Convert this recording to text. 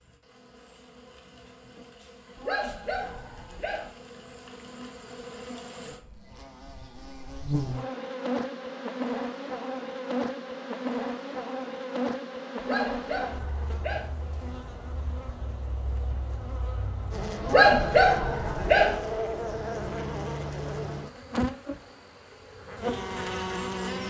(no speech)